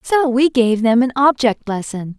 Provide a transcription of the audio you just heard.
So we gave them an object lesson.